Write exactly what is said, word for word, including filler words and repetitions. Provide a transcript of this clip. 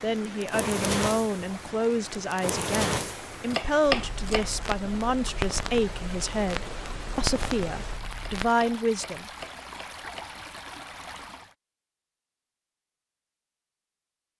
Then he uttered a moan and closed his eyes again, impelled to this by the monstrous ache in his head. Sophia, divine wisdom.